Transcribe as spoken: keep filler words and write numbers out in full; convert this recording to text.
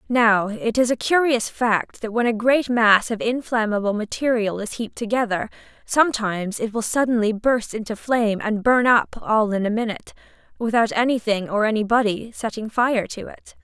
Now, it is a curious fact that when a great mass of inflammable material is heaped together, sometimes it will suddenly burst into flame and burn up all in a minute, without anything or anybody setting fire to it.